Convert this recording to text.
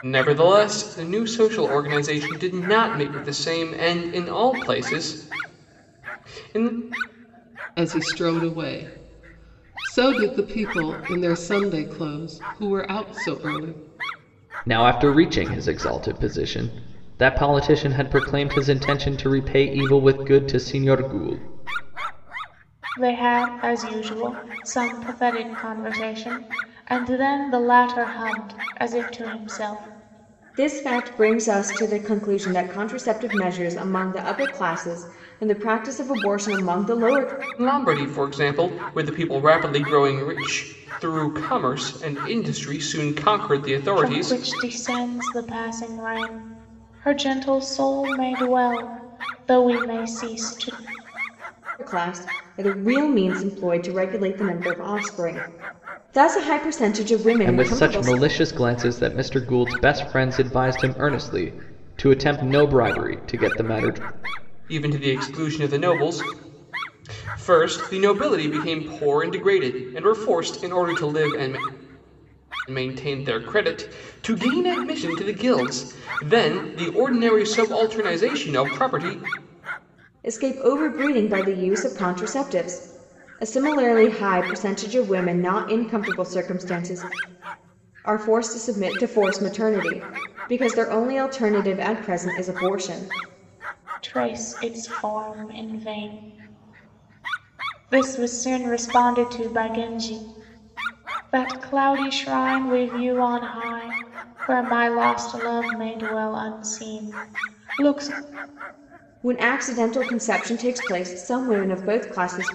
Nevertheless, the new social organization did not meet with the same end in all places. As he strode away, so did the people in their Sunday clothes who were out so early. Now, after reaching his exalted position, that politician had proclaimed his intention to repay evil with good to Senor Ghoul. They had, as usual, some pathetic conversation, and then the latter hummed, as if to himself. This fact brings us to the conclusion that contraceptive measures among the upper classes and the practice of abortion among the lower... Lombardy, for example, where the people rapidly growing rich through commerce and industry soon conquered the authorities... From which descends the passing rain. Her gentle soul made well, though we may cease to... class are the real means employed to regulate the number of offspring. Thus a high percentage of women... And with such malicious glances that Mr. Gould's best friends advised him earnestly to attempt no bribery to get the matter... Even to the exclusion of the nobles. First, the nobility became poor and degraded, and were forced, in order to live and maintain their credit, to gain admission to the guilds. Then, the ordinary subalternization of property... escape overbreeding by the use of contraceptives. A similarly high percentage of women not in comfortable circumstances are forced to submit to forced maternity, because their only alternative at present is abortion. Trace its form in vain. This was soon responded to by Genji. That cloudy shrine we view on high, where my lost love may dwell unseen, looks... When accidental conception takes place, some women of both classes